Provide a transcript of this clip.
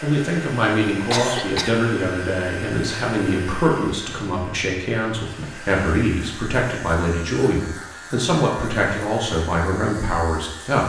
When we think of my meeting Kowalski at dinner the other day, and as having the impertinence to come up and shake hands with me at her ease, protected by Lady Julia, and somewhat protected also by her own powers of theft.